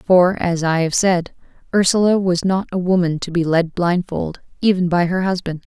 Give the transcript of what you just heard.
For, as I have said, Ursula was not a woman to be led blindfold, even by her husband.